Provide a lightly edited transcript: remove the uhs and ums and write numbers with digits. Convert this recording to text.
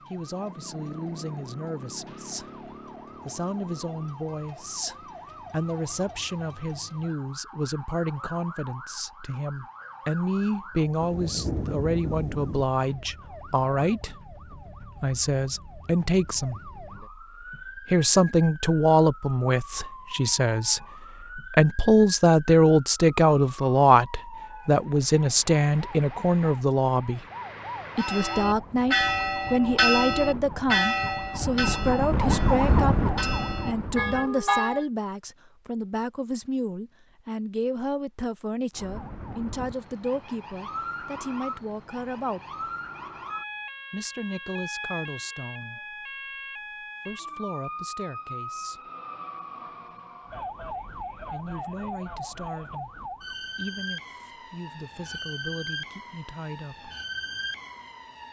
He was obviously losing his nervousness. The sound of his own voice and the reception of his news was imparting confidence to him. And me, being always the ready one to oblige, "All right," I says, and takes 'em. "Here's something to wallop 'em with," she says, and pulls that there old stick out of the lot that was in a stand in a corner of the lobby. It was dark night when he alighted at the car, so he spread out his prayer carpet and took down the saddlebags from the back of his mule and gave her with her furniture in charge of the doorkeeper that he might walk her about. Mr. Nicholas Cardlestone, first floor up the staircase. And you've no right to starve me, even if you've the physical ability to keep me tied up.